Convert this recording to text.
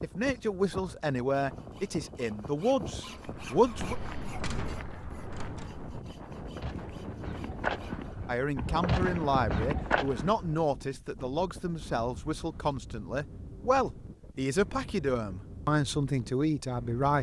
If nature whistles anywhere, it is in the woods. I encounter in library who has not noticed that the logs themselves whistle constantly. Well, he is a pachyderm. Find something to eat, I'd be right.